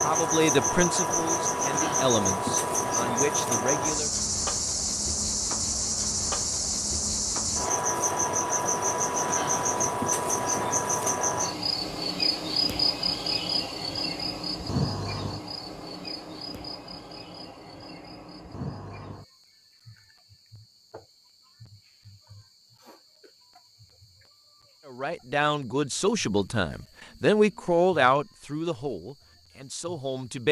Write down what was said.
probably the principles and the elements on which the regular... Right down good sociable time. Then we crawled out through the hole and so home to bed.